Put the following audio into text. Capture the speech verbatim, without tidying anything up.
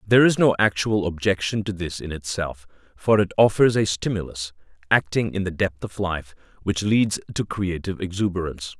There is no actual objection to this in itself, for it offers a stimulus, acting in the depth of life, which leads to creative exuberance.